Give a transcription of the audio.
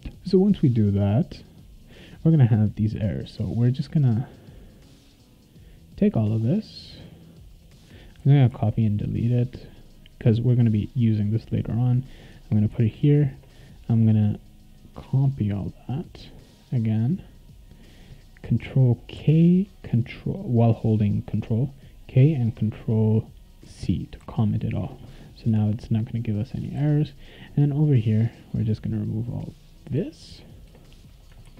So once we do that, we're going to have these errors. So we're just going to take all of this. I'm going to copy and delete it because we're going to be using this later on. I'm going to put it here. I'm going to copy all that again. Control K, control while holding Control K and Control C to comment it all. So now it's not going to give us any errors. And then over here, we're just going to remove all this.